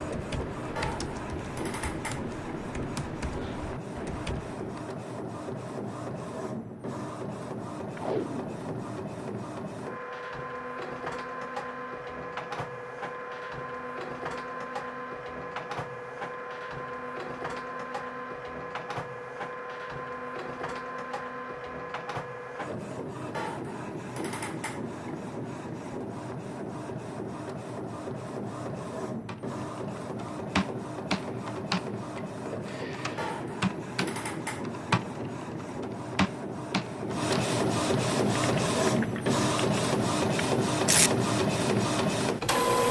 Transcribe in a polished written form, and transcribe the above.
(no speech)